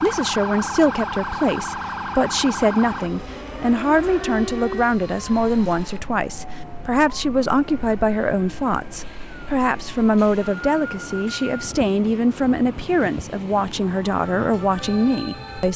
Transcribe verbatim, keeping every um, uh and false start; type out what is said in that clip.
Missus Sherwin still kept her place, but she said nothing, and hardly turned to look round at us more than once or twice. Perhaps she was occupied by her own thoughts. Perhaps from a motive of delicacy she abstained even from an appearance of watching her daughter or watching me.